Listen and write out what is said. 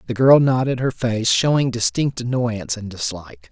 The girl nodded her face, showing distinct annoyance and dislike.